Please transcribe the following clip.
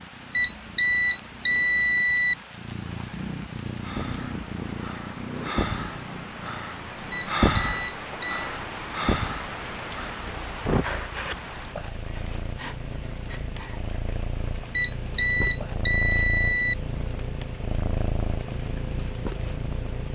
(no speech)